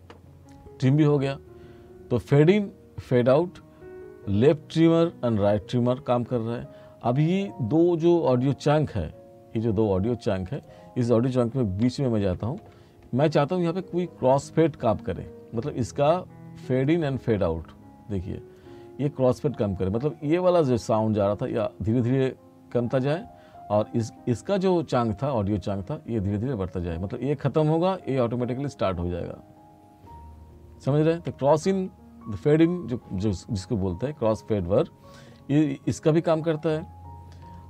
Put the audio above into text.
Trim भी हो गया। तो fade in fade out, left trimmer and right trimmer काम कर रहा है। अब ये दो जो ऑडियो चंक है, ये जो दो ऑडियो चंक है, इस ऑडियो चंक में बीच में मैं जाता हूँ, मैं चाहता हूँ यहाँ पे कोई क्रॉस फेड काम करे, मतलब इसका fade in and fade out देखिए ये क्रॉस फेड काम करे, मतलब ये वाला जो साउंड जा रहा था या धीरे धीरे कमता जाए और इसका जो चंक था, ऑडियो चंक था, ये धीरे धीरे बढ़ता जाए, मतलब ये खत्म होगा, ये ऑटोमेटिकली स्टार्ट हो जाएगा। समझ रहे हैं? तो क्रॉस इन फेड इन जो जिसको बोलते हैं क्रॉस फेड वर्ड, ये इसका भी काम करता है।